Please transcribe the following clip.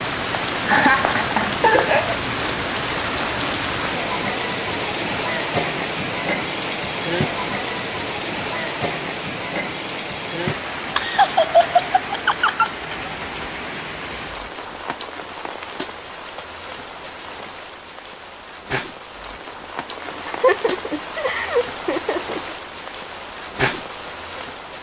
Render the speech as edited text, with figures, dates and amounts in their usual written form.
(no speech)